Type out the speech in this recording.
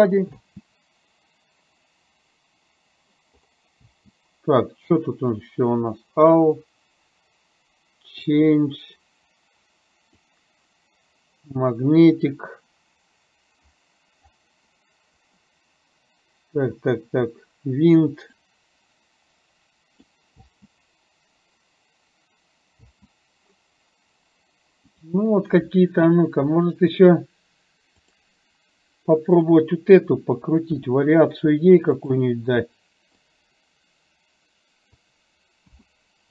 Так, что тут еще у нас? All change magnetic. Так. Wind. Ну вот какие-то, ну-ка, может еще попробовать вот эту покрутить, вариацию ей какую-нибудь дать.